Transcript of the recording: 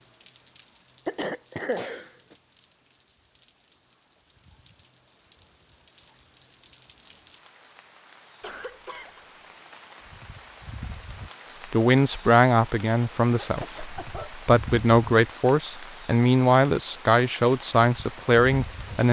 The wind sprang up again from the south, but with no great force, and meanwhile the sky showed signs of clearing